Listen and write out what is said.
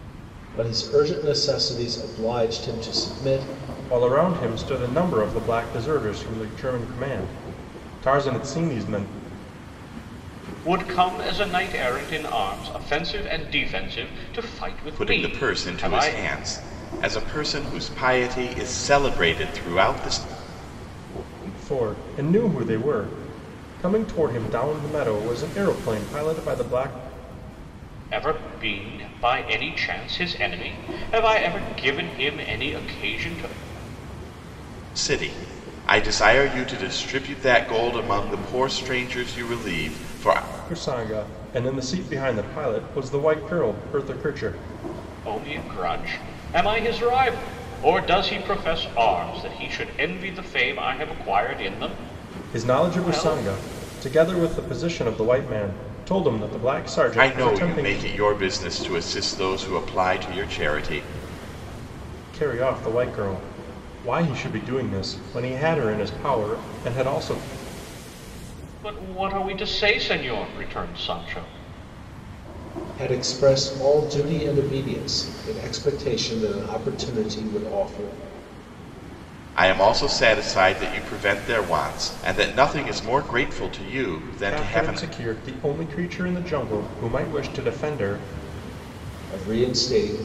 But his urgent necessities obliged him to submit, while around him stood a number of the black deserters from the German command. Tarzan had seen these men. Would come as a knight-errant in arms, offensive and defensive, to fight with putting me. The purse into his hands, as a person whose piety is celebrated throughout the Thor, and knew who they were. Coming toward him down the meadow was an aeroplane piloted by the black. Ever been, by any chance, his enemy? Have I ever given him any occasion to... City, I desire you to distribute that gold among the poor strangers you relieve, for Kusanga, and in the seat behind the pilot was the white girl, Bertha Kircher. Owe me a grudge? Am I his rival? Or does he profess arms that he should envy the fame I have acquired in them? His knowledge of Kusanga, together with the position of the white man, told him that the black sergeant... I know you make it your business to assist those who apply to your charity. Carry off the white girl. Why he should be doing this, when he had her in his power, and had also... But what are we to say, senor? Returned Sancho. Had expressed all duty and obedience, in expectation that an opportunity would offer. I am also satisfied that you prevent their wants, and that nothing is more grateful to you than to have secured the only creature in the jungle who might wish to defend her, of reinstating